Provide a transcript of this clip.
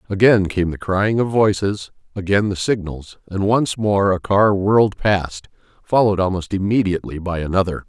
Again came the crying of voices, again the signals, and once more a car whirled past, followed almost immediately by another.